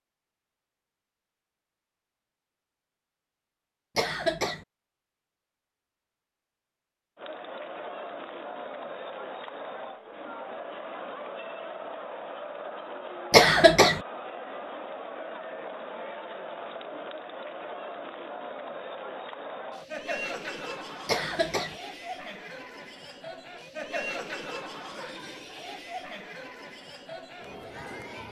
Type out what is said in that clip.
(no speech)